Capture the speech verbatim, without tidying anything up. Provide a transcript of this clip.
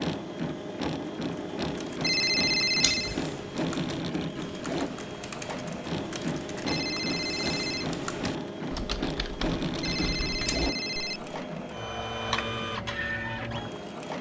(no speech)